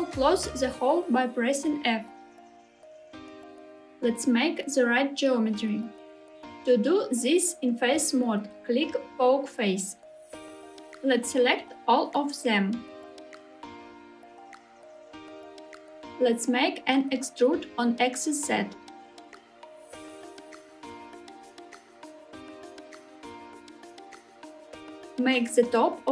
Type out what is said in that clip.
Close the hole by pressing F. Let's make the right geometry. To do this in Face mode, click Poke Face. Let's select all of them. Let's make an extrude on axis Z. Make the top